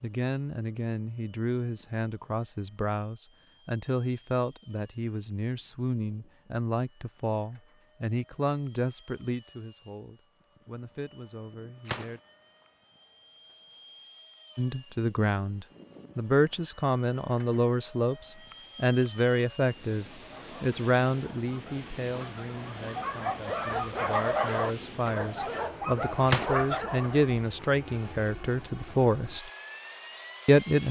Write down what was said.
Again and again he drew his hand across his brows, until he felt that he was near swooning and like to fall, and he clung desperately to his hold. When the fit was over, he dared to the ground. The birch is common on the lower slopes and is very effective. Its round, leafy, pale green head contrasting with the dark, narrow spires of the conifers and giving a striking character to the forest. Yet it